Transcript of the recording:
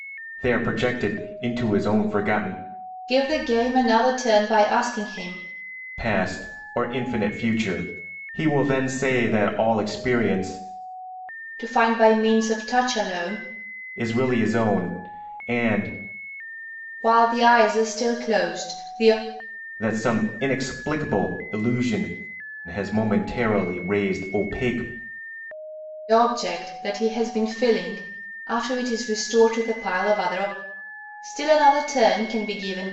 They are projected into his own forgotten. Give the game another turn by asking him. Past or infinite future. He will then say that all experience, to find by means of touch alone, is really his own, and, while the eyes are still closed, that some inexplicable illusion has momentarily raised opaque the object that he has been filling after it is restored to the pile of other. Still another turn can be given